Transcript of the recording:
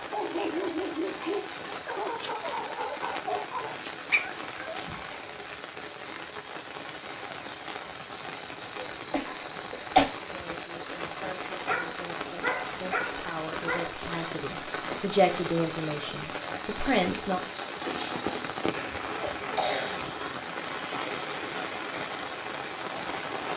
Rejected the information. The prince, not...